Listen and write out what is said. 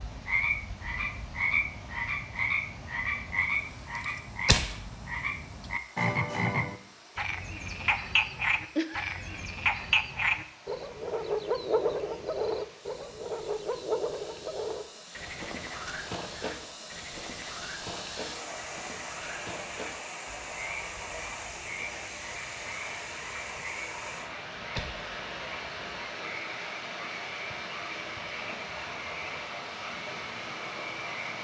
(no speech)